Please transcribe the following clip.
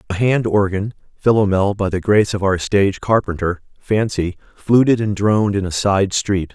A hand organ, Philomel by the grace of our stage carpenter, Fancy, fluted and droned in a side street.